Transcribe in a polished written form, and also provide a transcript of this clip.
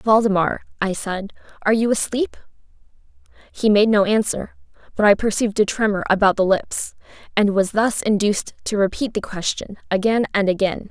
"Valdemar," I said, "are you asleep?" He made no answer, but I perceived a tremor about the lips, and was thus induced to repeat the question again and again.